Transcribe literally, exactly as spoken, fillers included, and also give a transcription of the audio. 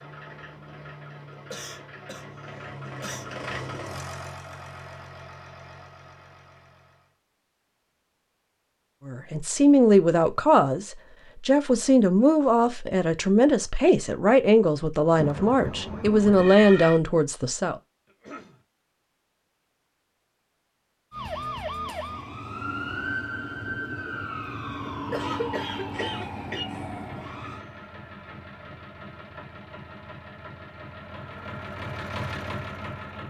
And seemingly without cause, Jeff was seen to move off at a tremendous pace at right angles with the line of march. It was in a land down towards the south.